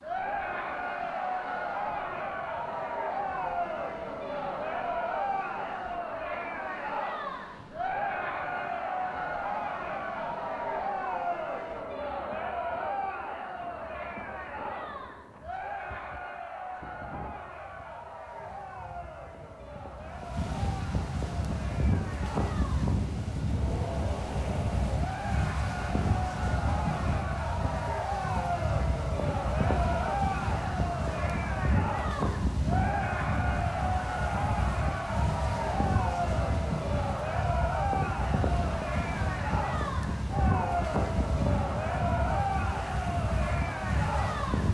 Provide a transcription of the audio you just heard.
(no speech)